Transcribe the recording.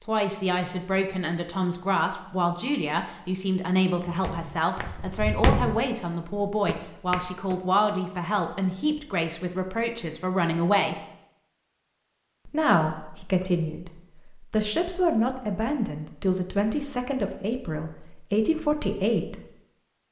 Twice the ice had broken under Tom's grasp, while Julia, who seemed unable to help herself, had thrown all her weight on the poor boy, while she called wildly for help and heaped Grace with reproaches for running away. "Now," he continued, "the ships were not abandoned till the 22nd of April, 1848.